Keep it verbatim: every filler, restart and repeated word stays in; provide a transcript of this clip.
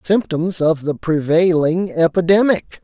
symptoms of the prevailing epidemic.